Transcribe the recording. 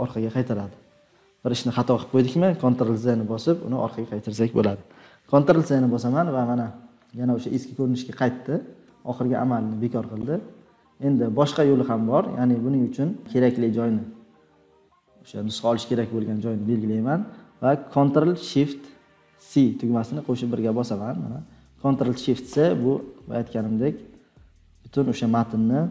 orqaga qaytaradi. Bir ishni xato qilib qo'ydikmi, Ctrl Z ni bosib, uni orqaga qaytarsak bo'ladi. Ctrl Z ni bosaman va mana yana o'sha eski ko'rinishga qaytdi. Oxirgi amalni bekor qildi. Endi boshqa yo'li ham bor. Ya'ni buning uchun kerakli joyni o'sha nusxa olish kerak bo'lgan joyni belgilayman va Ctrl Shift C tugmasini qo'shib birga bosaman. Mana Ctrl Shift C bu aytganimdek butun o'sha matnni